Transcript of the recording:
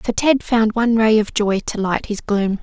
for Ted found one ray of joy to light his gloom.